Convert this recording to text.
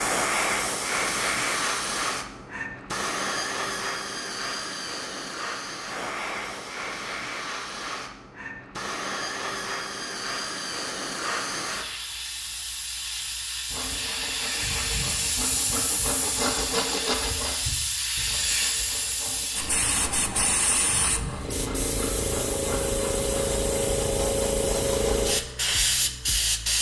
(no speech)